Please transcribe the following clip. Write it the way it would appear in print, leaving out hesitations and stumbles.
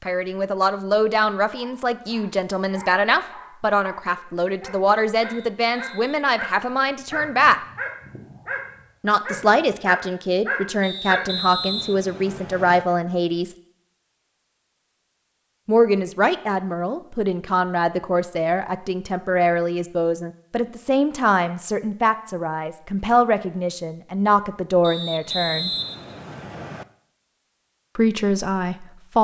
Pirating with a lot of low-down ruffians like you, gentlemen, is bad enough, but on a craft loaded to the water's edge with advanced women, I've half a mind to turn back." "Not the slightest, Captain Kidd," returned Captain Hawkins, who was a recent arrival in Hades. "Morgan is right, Admiral," put in Conrad the Corsair, acting temporarily as bosun. "But at the same time, certain facts arise, compel recognition, and knock at the door in their turn." Preacher's eye